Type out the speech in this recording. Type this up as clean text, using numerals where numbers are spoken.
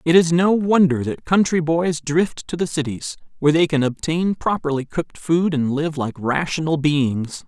It is no wonder that country boys drift to the cities, where they can obtain properly cooked food and live like rational beings.